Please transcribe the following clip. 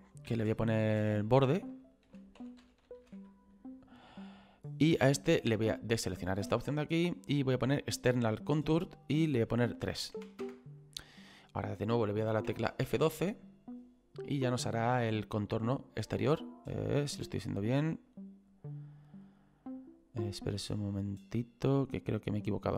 que le voy a poner borde. Y a este le voy a deseleccionar esta opción de aquí y voy a poner External Contour y le voy a poner 3. Ahora de nuevo le voy a dar la tecla F12 y ya nos hará el contorno exterior. Si lo estoy diciendo bien. Espérese un momentito, que creo que me he equivocado